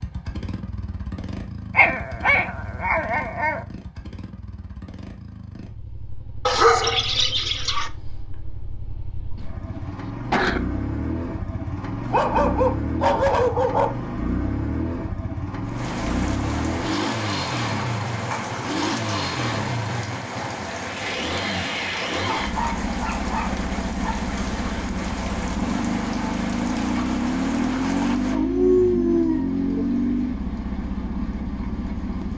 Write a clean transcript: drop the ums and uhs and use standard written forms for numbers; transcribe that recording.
(no speech)